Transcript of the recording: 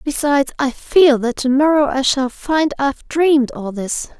Besides, I feel that tomorrow I shall find I've dreamed all this.